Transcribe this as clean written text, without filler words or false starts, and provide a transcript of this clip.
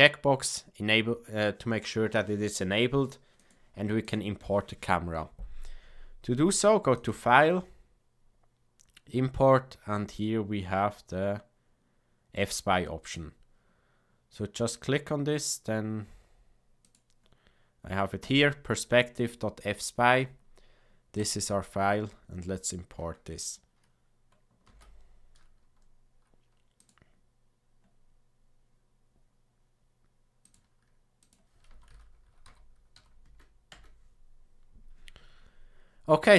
checkbox enable to make sure that it is enabled, and we can import the camera. To do so, go to File, Import, and here we have the FSpy option. So just click on this, then I have it here, perspective.fspy. This is our file, and let's import this. Okay,